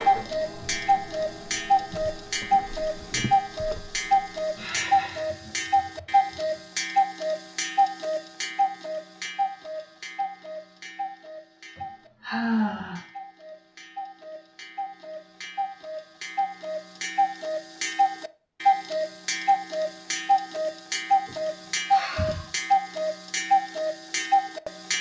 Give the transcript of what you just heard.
(no speech)